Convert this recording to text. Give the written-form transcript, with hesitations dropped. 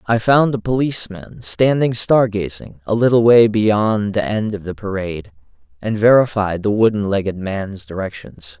I found a policeman standing stargazing a little way beyond the end of the parade, and verified the wooden-legged man's directions.